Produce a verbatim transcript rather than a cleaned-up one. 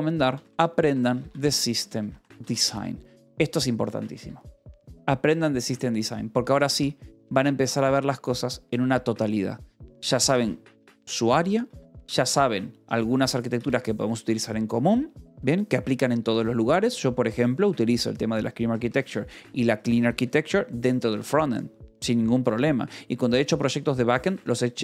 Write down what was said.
recomendar, aprendan de System Design. Esto es importantísimo. Aprendan de System Design, porque ahora sí van a empezar a ver las cosas en una totalidad. Ya saben su área, ya saben algunas arquitecturas que podemos utilizar en común, ¿bien? Que aplican en todos los lugares. Yo, por ejemplo, utilizo el tema de la Scream Architecture y la Clean Architecture dentro del frontend, sin ningún problema. Y cuando he hecho proyectos de backend, los he hecho